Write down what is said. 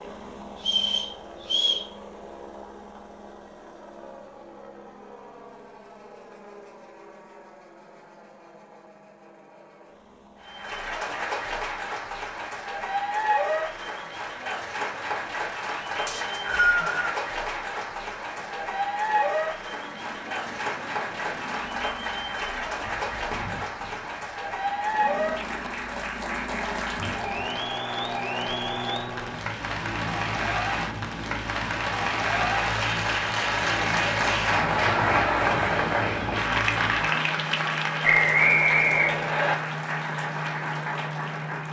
(no speech)